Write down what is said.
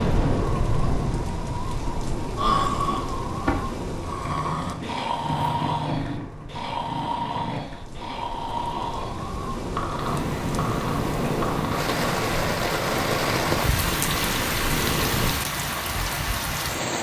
(no speech)